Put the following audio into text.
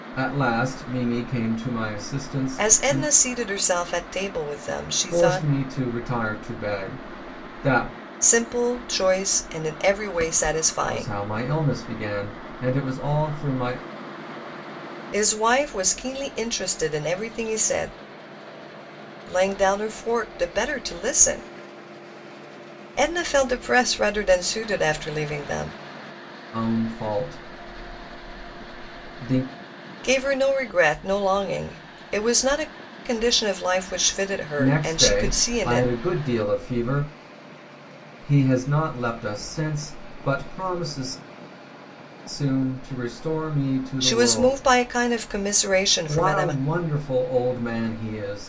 At last Mimi came to my assistance. As Edna seated herself at table with them, she forced me to retire to bed. That, simple, choice, and in every way satisfying, was how my illness began, and it was all through my... His wife was keenly interested in everything he said, laying down her fork the better to listen. Edna felt depressed rather than soothed after leaving them. Own fault. Gave her no regret, no longing. It was not a condition of life which fitted her, and she could see in it. I had a good deal of fever. He has not left us since, but promises soon to restore me to the world. She was moved by a kind of commiseration for Madame. What a wonderful old man he is.